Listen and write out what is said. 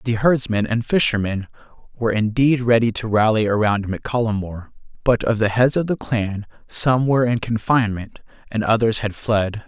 The herdsmen and fishermen were indeed ready to rally around MacCallum More, but of the heads of the clan, some were in confinement, and others had fled.